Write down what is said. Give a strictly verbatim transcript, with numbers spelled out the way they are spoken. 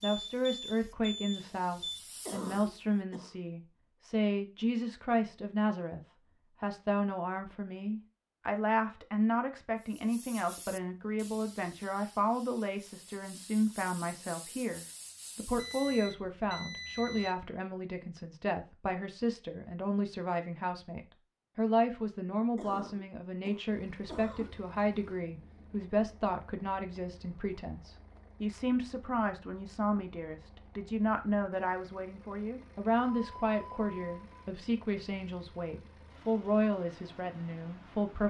Thou stirrest earthquake in the south, and maelstrom in the sea. Say, Jesus Christ of Nazareth, hast thou no arm for me? I laughed, and not expecting anything else but an agreeable adventure, I followed the lay sister and soon found myself here. The portfolios were found, shortly after Emily Dickinson's death, by her sister and only surviving housemate. Her life was the normal blossoming of a nature introspective to a high degree, whose best thought could not exist in pretense. You seemed surprised when you saw me, dearest. Did you not know that I was waiting for you? Around this quiet courtier, obsequious angels wait. Full royal is his retinue, full perfect